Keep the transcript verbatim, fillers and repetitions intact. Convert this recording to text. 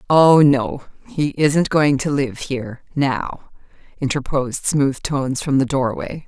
"Oh, no, he isn't going to live here now," interposed smooth tones from the doorway.